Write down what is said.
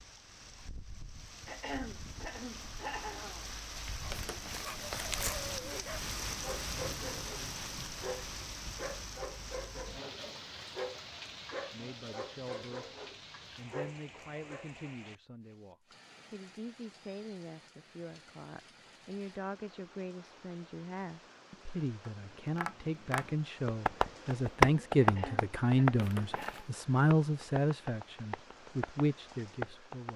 Made by the shell burst, and then they quietly continue their Sunday walk. It is easy sailing after you are caught, and your dog is your greatest friend you have. A pity that I cannot take back and show as a thanksgiving to the kind donors the smiles of satisfaction with which their gifts were welcomed.